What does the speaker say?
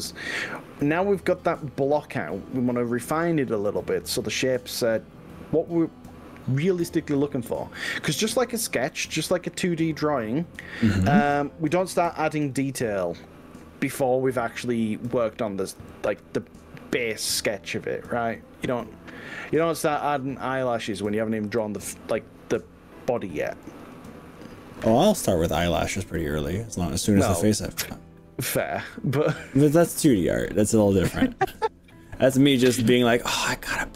Now we've got that block out, we want to refine it a little bit so the shape's what we're realistically looking for. Because just like a sketch, just like a 2D drawing, we don't start adding detail before we've actually worked on this, like the base sketch of it, right? You don't start adding eyelashes when you haven't even drawn the body yet. Oh, I'll start with eyelashes pretty early, as soon as the face I've got. Fair, but that's 2D art. That's a little different. That's me just being like, oh, I gotta